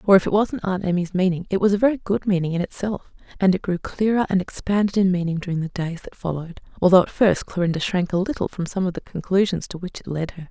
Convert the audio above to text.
Or if it wasn't Aunt Emmy's meaning, it was a very good meaning in itself, and it grew clearer and expanded in meaning during the days that followed, although at first Clorinda shrank a little from some of the conclusions to which it led her.